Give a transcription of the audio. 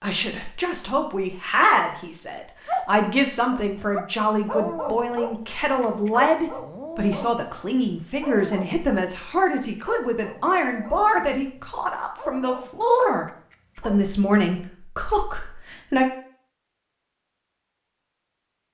"I should just hope we had," he said. "I'd give something for a jolly good boiling kettle of lead." But he saw the clinging fingers and hit them as hard as he could with an iron bar that he caught up from the floor. "Them this morning, cook, and I